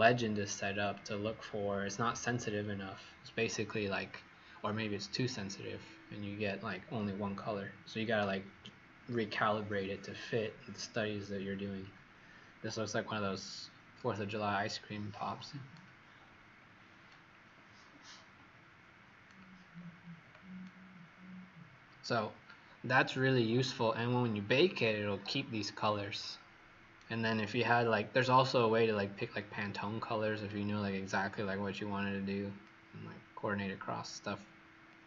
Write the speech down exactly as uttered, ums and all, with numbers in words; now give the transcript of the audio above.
legend is set up to look for, it's not sensitive enough. It's basically like, or maybe it's too sensitive and you get like only one color. So you gotta like recalibrate it to fit the studies that you're doing. This looks like one of those fourth of July ice cream pops. So that's really useful, and when you bake it, it'll keep these colors. And then if you had like, there's also a way to like pick like Pantone colors if you knew like exactly like what you wanted to do and like coordinate across stuff.